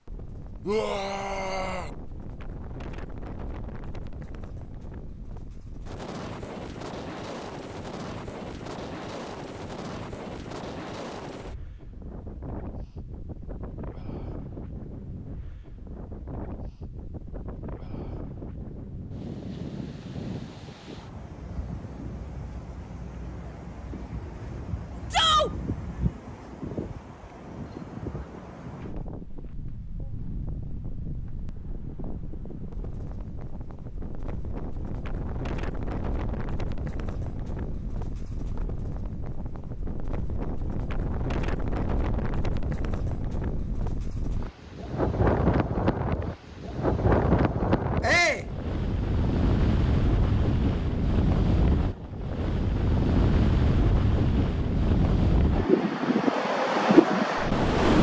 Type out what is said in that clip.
(no speech)